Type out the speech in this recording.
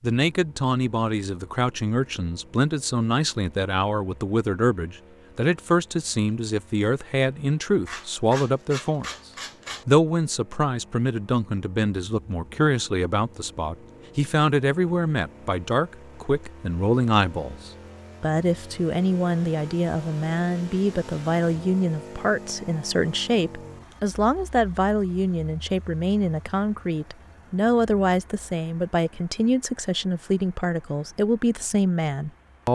The naked, tawny bodies of the crouching urchins blended so nicely at that hour with the withered herbage that at first it seemed as if the earth had, in truth, swallowed up their forms. Though when surprise permitted Duncan to bend his look more curiously about the spot, he found it everywhere met by dark, quick, and rolling eyeballs. But if to anyone the idea of a man be but the vital union of parts in a certain shape, as long as that vital union and shape remain in a concrete, no otherwise the same, but by a continued succession of fleeting particles, it will be the same man.